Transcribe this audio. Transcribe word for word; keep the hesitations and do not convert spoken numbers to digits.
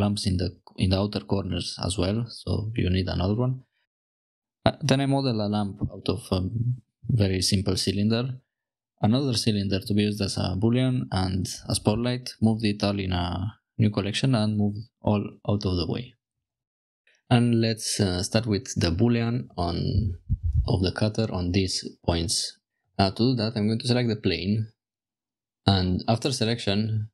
clamps in the in the outer corners as well, so you need another one. Uh, then I modeled a lamp out of a very simple cylinder, another cylinder to be used as a boolean, and a spotlight. Moved it all in a new collection and moved all out of the way. And let's uh, start with the boolean on of the cutter on these points. Uh, to do that, I'm going to select the plane, and after selection